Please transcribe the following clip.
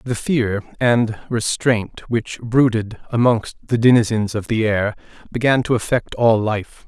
The fear and restraint which brooded amongst the denizens of the air began to affect all life.